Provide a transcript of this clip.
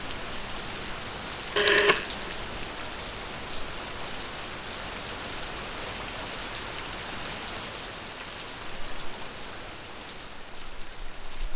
(no speech)